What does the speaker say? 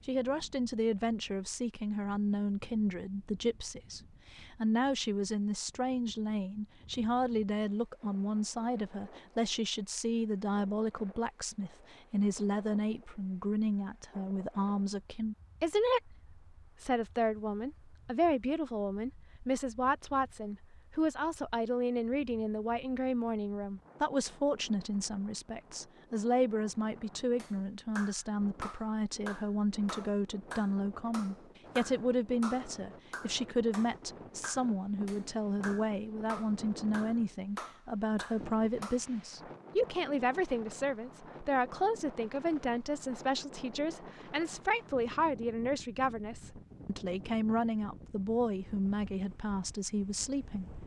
She had rushed into the adventure of seeking her unknown kindred, the gypsies, and now she was in this strange lane. She hardly dared look on one side of her, lest she should see the diabolical blacksmith in his leathern apron grinning at her with arms akimbo. "Isn't it?" said a third woman, a very beautiful woman, Mrs. Watson, who was also idling and reading in the white and grey morning room. That was fortunate in some respects, as labourers might be too ignorant to understand the propriety of her wanting to go to Dunlow Common. Yet it would have been better if she could have met someone who would tell her the way without wanting to know anything about her private business. "You can't leave everything to servants. There are clothes to think of, and dentists and special teachers, and it's frightfully hard to get a nursery governess." Came running up the boy whom Maggie had passed as he was sleeping.